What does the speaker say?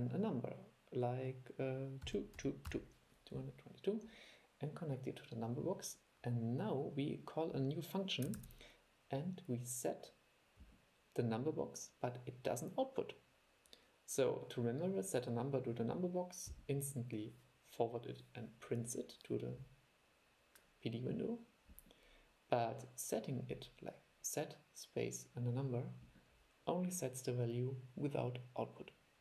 a number like 222, and connect it to the number box. And now we call a new function and we set the number box, but it doesn't output. So to remember, set a number to the number box, instantly forward it and prints it to the PD window. But setting it like set space and a number only sets the value without output.